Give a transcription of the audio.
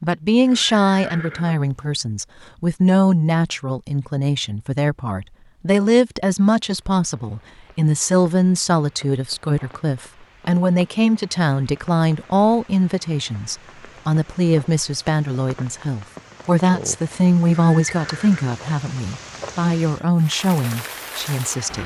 but being shy and retiring persons with no natural inclination for their part, they lived as much as possible in the sylvan solitude of Skuyter Cliff, and when they came to town declined all invitations on the plea of Mrs. van der Luyden's health. For that's the thing we've always got to think of, haven't we? By your own showing, she insisted.